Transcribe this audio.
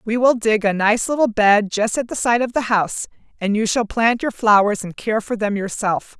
We will dig a nice little bed just at the side of the house, and you shall plant your flowers and care for them yourself.